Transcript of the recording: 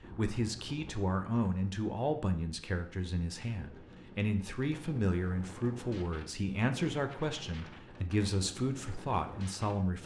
with his key to our own and to all Bunyan's characters in his hand. And in 3 familiar and fruitful words, he answers our question and gives us food for thought and solemn reflection.